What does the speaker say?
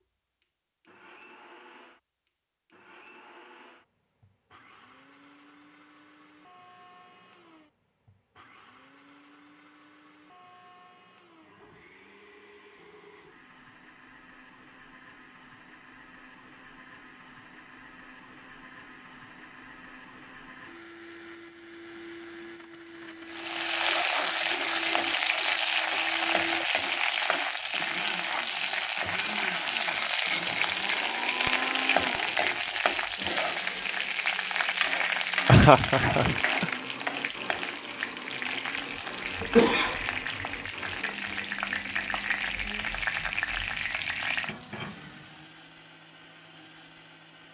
(no speech)